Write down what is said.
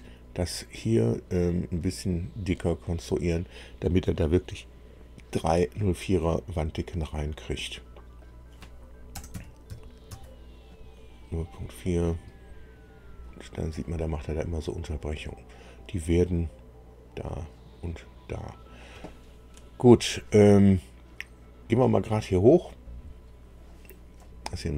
das hier ein bisschen dicker konstruieren, damit er da wirklich 3 0,4er Wanddicken reinkriegt. 0,4. Dann sieht man, da macht er da immer so Unterbrechungen. Die werden da und da. Gut, gehen wir mal gerade hier hoch. Das hier